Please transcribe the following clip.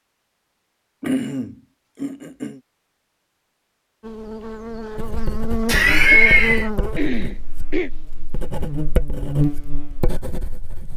(no speech)